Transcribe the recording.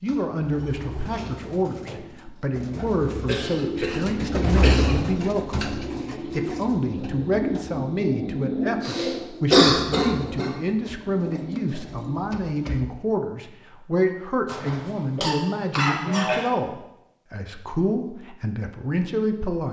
You are under Mr. Packard's orders, but a word from so experienced a man would be welcome, if only to reconcile me to an effort which must lead to the indiscriminate use of my name in quarters where it hurts a woman to imagine it used at all." As cool and deferentially polite